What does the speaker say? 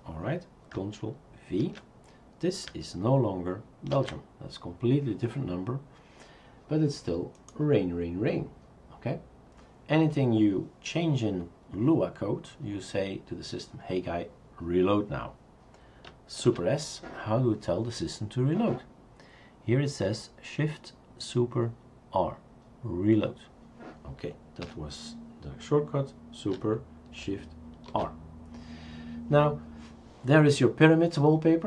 Alright, Control V. This is no longer Belgium. That's a completely different number, but it's still rain, rain, rain. Okay? Anything you change in Lua code, you say to the system, hey guy, reload now. Super S, how do we tell the system to reload? Here it says Shift Super R, reload. Okay, that was the shortcut, Super Shift R. Now, there is your pyramid wallpaper.